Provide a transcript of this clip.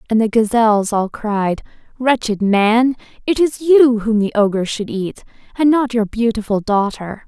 And the gazelles all cried, "Wretched man, it is you whom the ogre should eat, and not your beautiful daughter."